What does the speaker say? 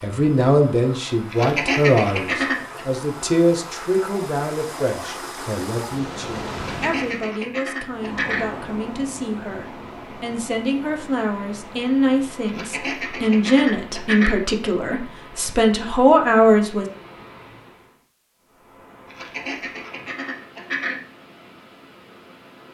Every now and then she wiped her eyes as the tears trickled down afresh her lovely cheek. Everybody was kind about coming to see her, and sending her flowers and nice things, and Janet, in particular, spent whole hours with